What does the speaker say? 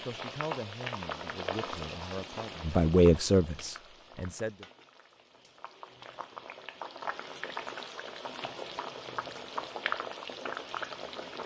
So she told a handmaid that was with her in her apartment by way of service, and said to her,